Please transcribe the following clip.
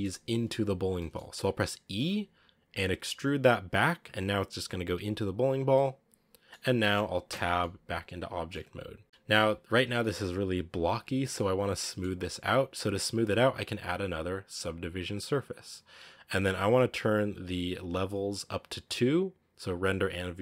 into the bowling ball. So I'll press E and extrude that back, and now it's just going to go into the bowling ball. And now I'll tab back into object mode. Now, right now this is really blocky, so I want to smooth this out. So to smooth it out, I can add another subdivision surface. And then I want to turn the levels up to 2, so render and view